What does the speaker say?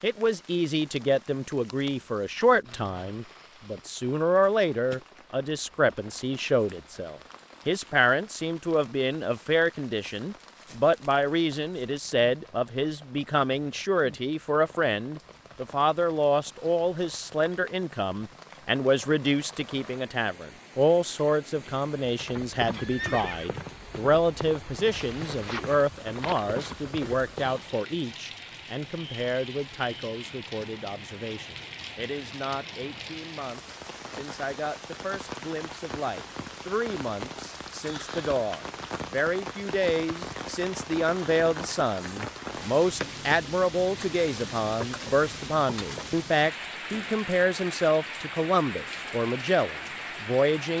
It was easy to get them to agree for a short time, but sooner or later a discrepancy showed itself. His parents seem to have been of fair condition, but by reason, it is said, of his becoming surety for a friend, the father lost all his slender income and was reduced to keeping a tavern. All sorts of combinations had to be tried. The relative positions of the Earth and Mars would be worked out for each and compared with Tycho's recorded observation. It is not 18 months since I got the first glimpse of light, 3 months since the dawn, very few days since the unveiled sun, most admirable to gaze upon, burst upon me. In fact, he compares himself to Columbus or Magellan, voyaging